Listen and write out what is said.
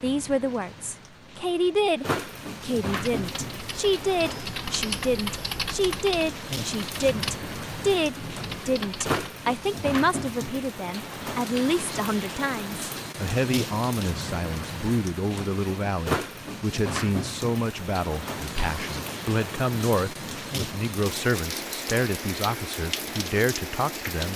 These were the words. Katie did. Katie didn't. She did. She didn't. She did. She didn't. Did. Didn't. I think they must have repeated them at least 100 times. A heavy, ominous silence brooded over the little valley, which had seen so much battle and passion. Who had come north with Negro servants stared at these officers who dared to talk to them